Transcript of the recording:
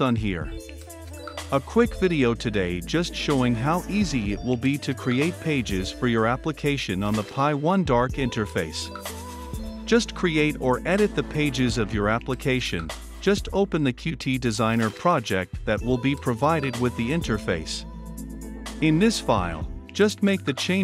Sun here. A quick video today just showing how easy it will be to create pages for your application on the Pi 1 Dark interface. Just create or edit the pages of your application. Just open the Qt Designer project that will be provided with the interface. In this file, just make the changes